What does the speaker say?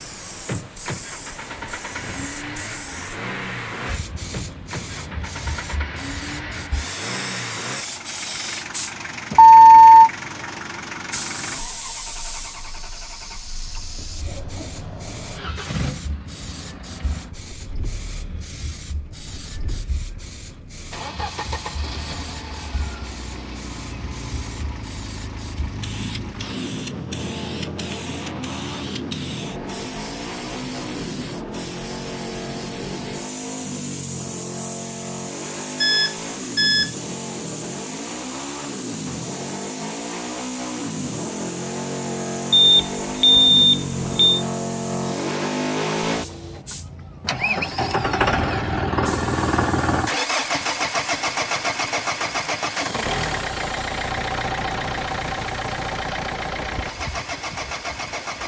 (no speech)